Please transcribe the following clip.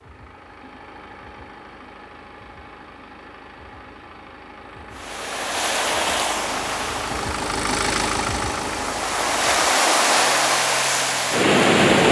(no speech)